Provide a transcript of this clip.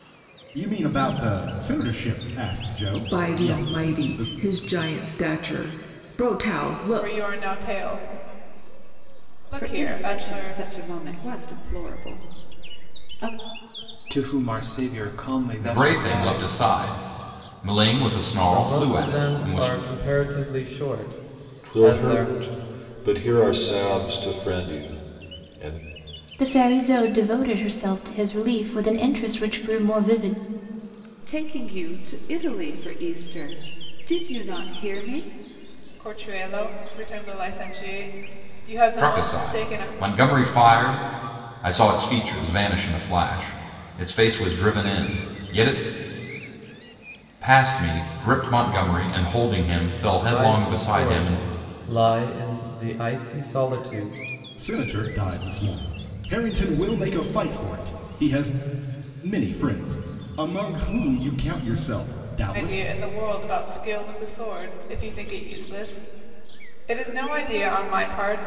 You mean about the soda ship? Asked Joe. By the Almighty, his giant stature. Bro, Tao, look. For your now tail. Look here, Butler. Such a moment was deplorable. To whom our Savior calmly thus the brave thing looked aside. Malign with a snarl flew at it. Most of them are comparatively short. 1200, but here are salves to friend you. And the fairy Zoe devoted herself to his relief with an interest which grew more vivid. Taking you to Italy for Easter. Did you not hear me? Corchuelo, returned the licentiate. You have not mistaken. Montgomery fired. I saw its features vanish in a flash. Its face was driven in, yet it passed me, gripped Montgomery, and holding him, fell headlong beside him. Lie in the icy solitudes. Senator died this morning. Harrington will make a fight for it. He has many friends, among whom you count yourself, doubtless. Idea in the world about skill with the sword, if you think it useless. It is no idea on my part.